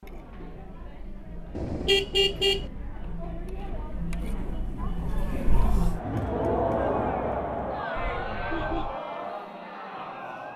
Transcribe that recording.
(no speech)